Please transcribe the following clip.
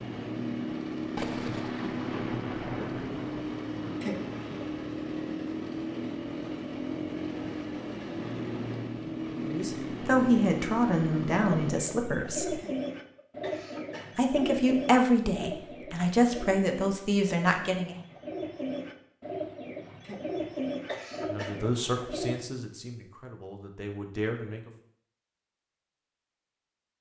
Though he had trodden them down into slippers. I think of you every day, and I just pray that those thieves are not getting it. Under those circumstances, it seemed incredible that they would dare to make a